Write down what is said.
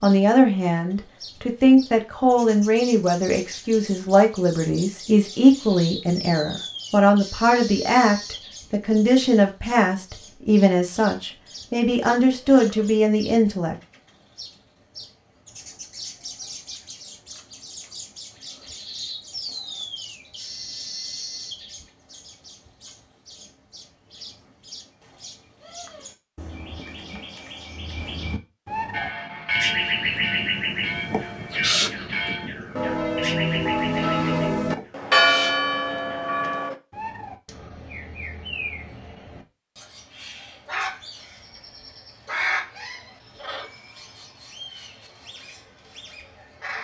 On the other hand, to think that cold and rainy weather excuses like liberties is equally an error. But on the part of the act, the condition of past, even as such, may be understood to be in the intellect.